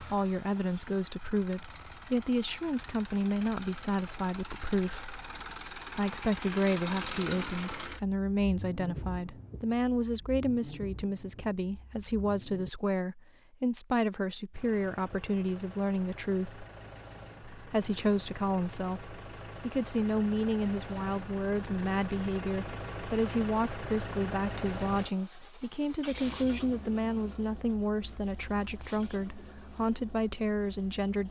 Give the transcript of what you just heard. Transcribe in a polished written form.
All your evidence goes to prove it. Yet the assurance company may not be satisfied with the proof. I expect the grave will have to be opened, and the remains identified. The man was as great a mystery to Mrs. Kebby as he was to the square, in spite of her superior opportunities of learning the truth. As he chose to call himself, he could see no meaning in his wild words and mad behavior, but as he walked briskly back to his lodgings, he came to the conclusion that the man was nothing worse than a tragic drunkard, haunted by terrors engendered